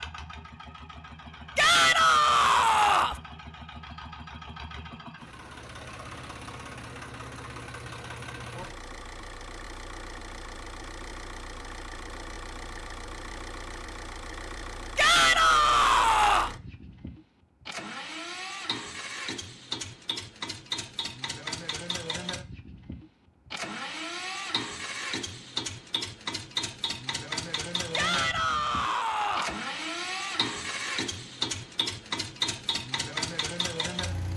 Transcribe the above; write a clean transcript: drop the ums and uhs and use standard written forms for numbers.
Get off! Get off!